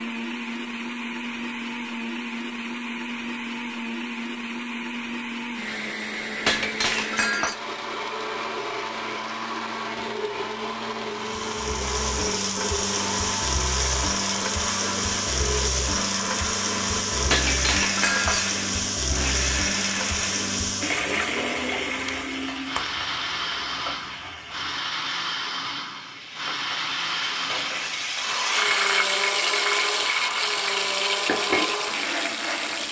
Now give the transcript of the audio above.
(no speech)